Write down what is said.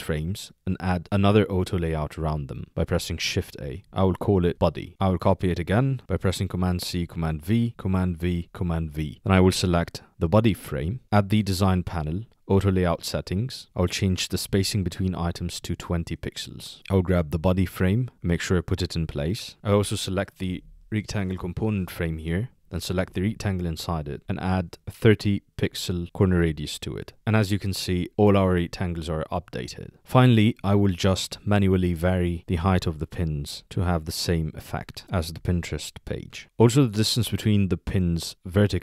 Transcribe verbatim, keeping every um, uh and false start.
frames and add another auto layout around them by pressing Shift A. I will call it body. I will copy it again by pressing Command C, Command V, Command V, Command V. Then I will select the body frame, add the design panel, auto layout settings. I'll change the spacing between items to twenty pixels. I'll grab the body frame, make sure I put it in place. I also select the rectangle component frame here, then select the rectangle inside it and add a thirty pixel corner radius to it. And as you can see, all our rectangles are updated. Finally, I will just manually vary the height of the pins to have the same effect as the Pinterest page. Also, the distance between the pins vertically